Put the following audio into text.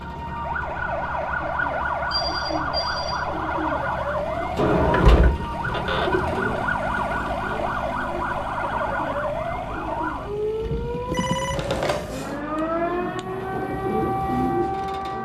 (no speech)